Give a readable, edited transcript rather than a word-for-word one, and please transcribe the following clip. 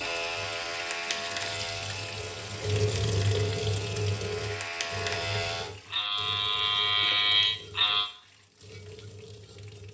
(no speech)